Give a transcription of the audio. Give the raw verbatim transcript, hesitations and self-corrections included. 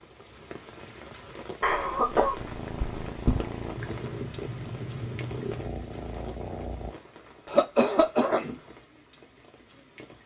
(no speech)